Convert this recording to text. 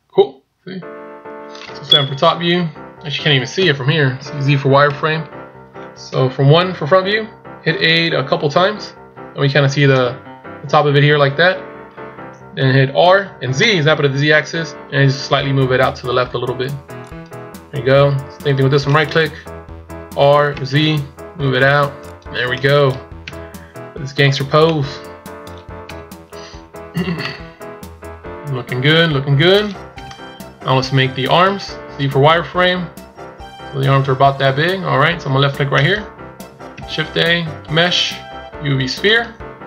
Cool. See? So stand for top view. Actually, can't even see it from here. See Z for wireframe. So from 1 for front view, hit A a couple times, and we kind of see the top of it here like that. Then hit R and Z is up at the Z axis, and just slightly move it out to the left a little bit. There you go. Same thing with this one. Right click, R, Z, move it out. There we go. This gangster pose. Looking good, looking good. Now let's make the arms. Z for wireframe. So the arms are about that big. Alright, so I'm gonna left click right here. Shift A, mesh, UV sphere.